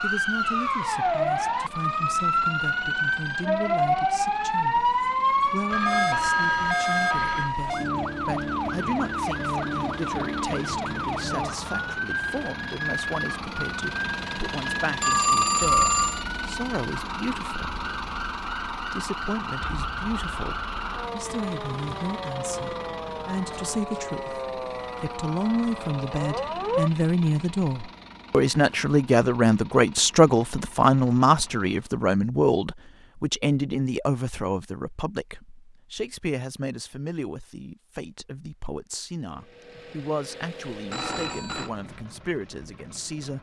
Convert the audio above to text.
He was not a little surprised to find himself conducted into a dimly lighted sick chamber, where a man was sleeping tranquilly in bed. But I do not think that the literary taste can be satisfactorily formed unless one is prepared to put one's back into the affair. Sorrow is beautiful. Disappointment is beautiful. Mr. Abel made no answer, and, to say the truth, kept a long way from the bed and very near the door. Stories naturally gather round the great struggle for the final mastery of the Roman world, which ended in the overthrow of the Republic. Shakespeare has made us familiar with the fate of the poet Cinna, who was actually mistaken for one of the conspirators against Caesar